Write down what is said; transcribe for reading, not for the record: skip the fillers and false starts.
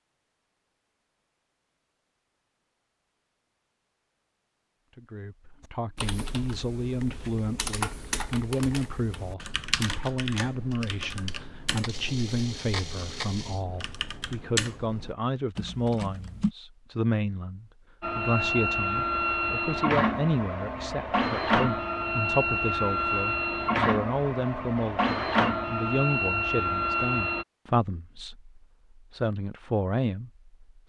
To group, talking easily and fluently, and winning approval, compelling admiration, and achieving favour from all. We could have gone to either of the small islands, to the mainland, the glacier tunnel, or pretty well anywhere except at home. On top of this old floor, saw an old Emperor Malta and a young one shedding its down. Fathoms. Sounding at 4 AM,